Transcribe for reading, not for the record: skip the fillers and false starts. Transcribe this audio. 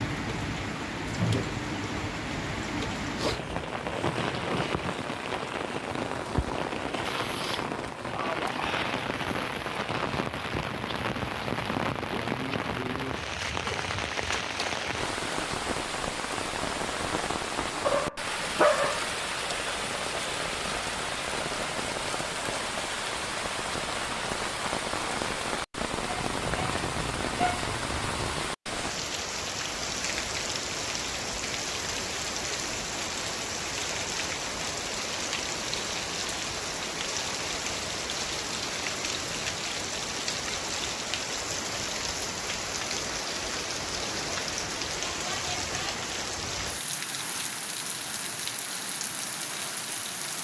(no speech)